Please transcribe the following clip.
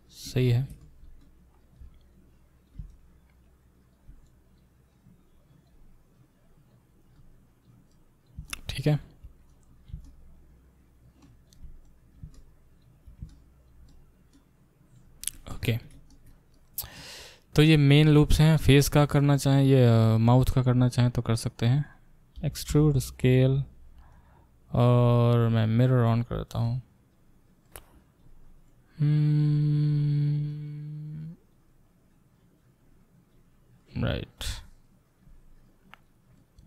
सही है। ठीक है, ओके। तो ये मेन लूप्स हैं। फेस का करना चाहें, ये माउथ का करना चाहें तो कर सकते हैं। एक्सट्रूड, स्केल, और मैं मिरर ऑन कर देता हूँ। राइट,